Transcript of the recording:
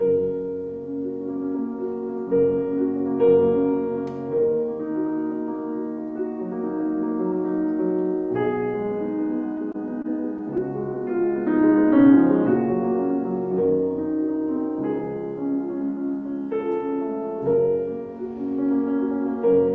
(no speech)